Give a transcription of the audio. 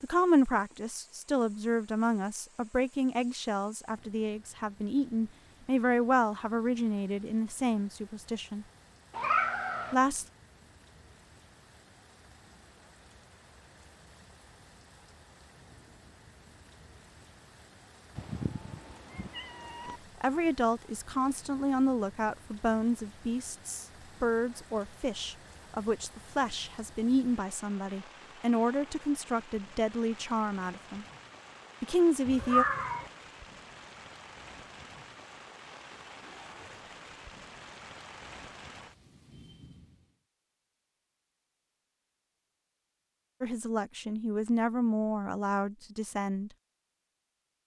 The common practice, still observed among us, of breaking eggshells after the eggs have been eaten may very well have originated in the same superstition. Every adult is constantly on the lookout for bones of beasts, birds, or fish of which the flesh has been eaten by somebody, in order to construct a deadly charm out of them. The kings of Ethiopia for his election, he was never more allowed to descend.